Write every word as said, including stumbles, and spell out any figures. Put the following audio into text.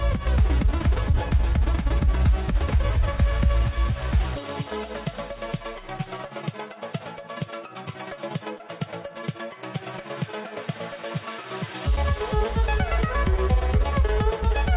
(no speech)